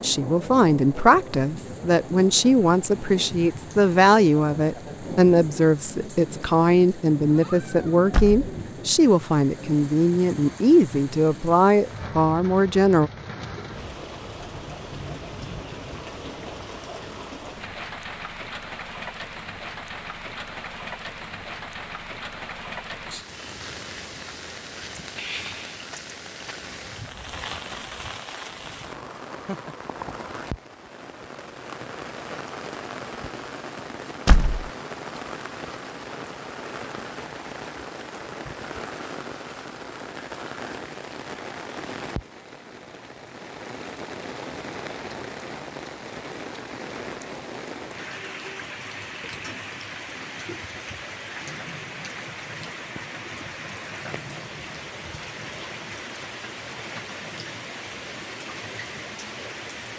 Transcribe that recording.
She will find in practice that when she once appreciates the value of it and observes its kind and beneficent working, she will find it convenient and easy to apply it far more generally.